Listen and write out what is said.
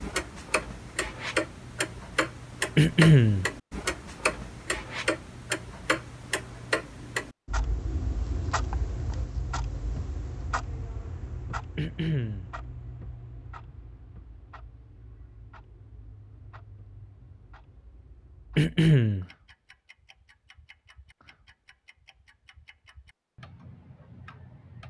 (no speech)